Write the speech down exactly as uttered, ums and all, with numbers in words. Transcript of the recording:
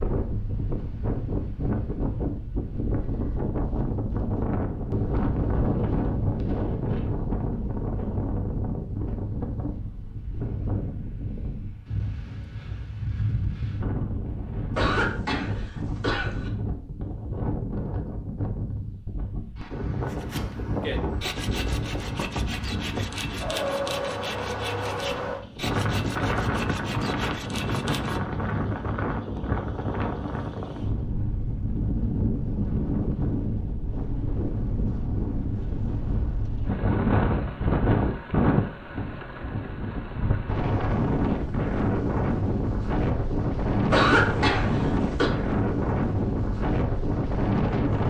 (no speech)